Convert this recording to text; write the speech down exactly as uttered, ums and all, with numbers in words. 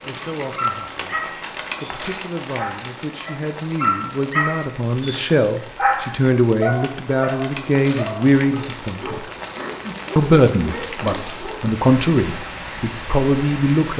was so often happening. The particular volume of which she had need was not upon the shelf. She turned away and looked about her with a gaze of weary disappointment. No burden, but, on the contrary, it probably be looked